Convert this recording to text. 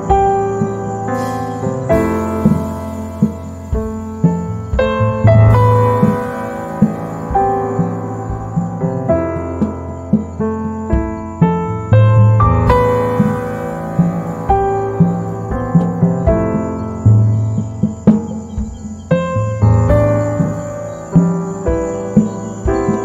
(no speech)